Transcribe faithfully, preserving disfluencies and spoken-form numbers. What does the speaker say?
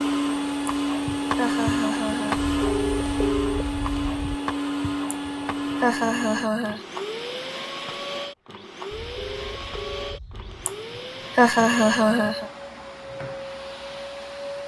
Hahaha. Hahaha.